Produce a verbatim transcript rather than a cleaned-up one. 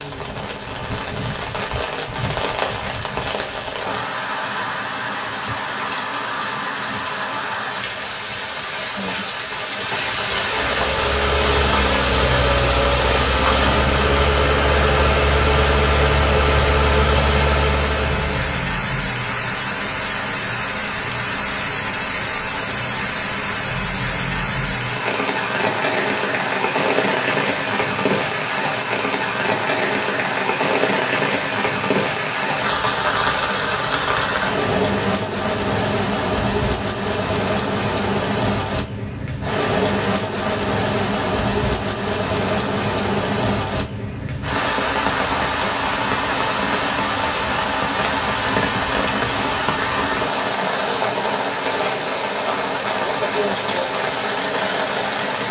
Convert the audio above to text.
(no speech)